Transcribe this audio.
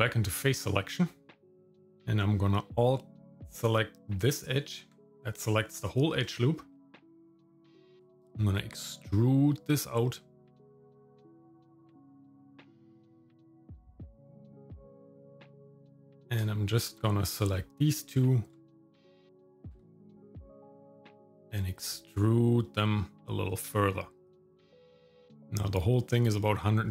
back into face selection, and I'm gonna alt select this edge. That selects the whole edge loop. I'm gonna extrude this out. And I'm just gonna select these two and extrude them a little further. Now the whole thing is about 120